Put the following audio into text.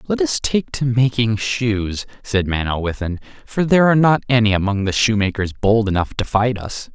"Let us take to making shoes," said Manawyddan, "for there are not any among the shoemakers bold enough to fight us."